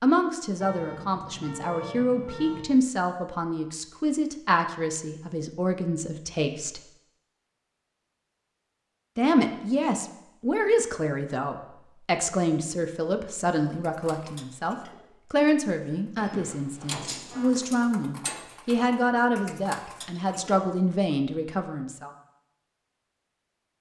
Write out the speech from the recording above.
Amongst his other accomplishments, our hero piqued himself upon the exquisite accuracy of his organs of taste. "Damn it, yes. Where is Clary, though?" exclaimed Sir Philip, suddenly recollecting himself. Clarence Hervey, at this instant, was drowning. He had got out of his depth, and had struggled in vain to recover himself.